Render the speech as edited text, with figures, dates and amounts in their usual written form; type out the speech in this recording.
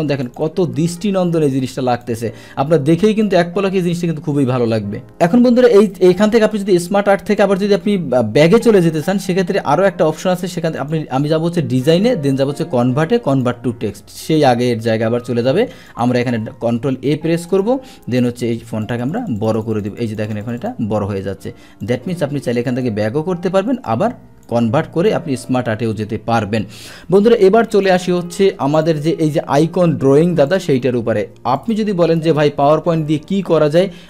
দেখেন কত দৃষ্টিনন্দন এই জিনিসটা লাগতেছে, আপনার দেখেই কিন্তু এক পলকে এই জিনিসটা কিন্তু খুবই ভালো লাগবে। এখন বন্ধুরা এইখান থেকে আপনি যদি স্মার্ট আর্ট থেকে আবার যদি আপনি ব্যাগে চলে যেতে চান, সেক্ষেত্রে আরও একটা অপশন আছে, সেখানে আমি যাবো হচ্ছে ডিজাইনে, দেন যাবো হচ্ছে কনভার্ট টু টেক্সট, সেই আগের জায়গায় আবার চলে যাবে। আমরা এখানে কন্ট্রোল এ প্রেস করব, দেন হচ্ছে এই ফন্টটাকে আমরা বড় করে দেবো। এই যে দেখেন এখন এটা বড় হয়ে যাচ্ছে। দ্যাট মিনস আপনি চাইলে এখান থেকে ব্যাগও করতে পারবেন, আবার কনভার্ট করে আপনি স্মার্ট আর্টেও যেতে পারবেন। বন্ধুরা এবার চলে আসি হচ্ছে আমাদের যে এই যে আইকন ড্রয়িং দাদা সেইটার উপরে। আপনি যদি বলেন যে ভাই পাওয়ার পয়েন্ট দিয়ে কি করা যায়,